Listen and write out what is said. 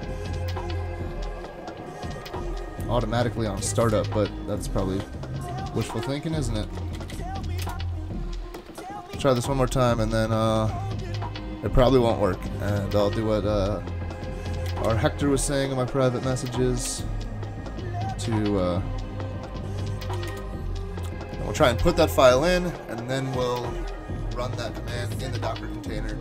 automatically on startup, but that's probably wishful thinking, isn't it? Try this one more time, and then it probably won't work, and I'll do what our Hector was saying in my private messages to we'll try and put that file in, and then we'll run that command in the Docker container